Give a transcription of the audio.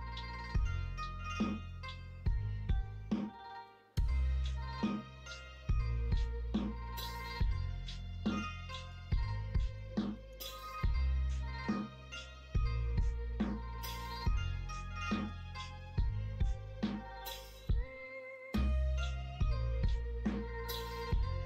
(no speech)